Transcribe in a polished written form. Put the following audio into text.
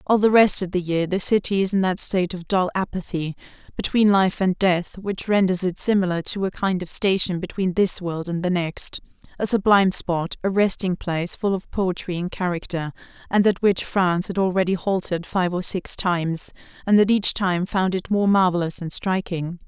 All the rest of the year, the city is in that state of dull apathy, between life and death, which renders it similar to a kind of station between this world and the next, a sublime spot, a resting place full of poetry and character, and at which France had already halted 5 or 6 times, and that each time found it more marvellous and striking.